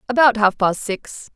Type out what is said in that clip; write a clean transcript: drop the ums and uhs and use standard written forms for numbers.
About 6:30.